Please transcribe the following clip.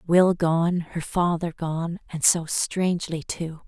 Will gone, her father gone, and so strangely too.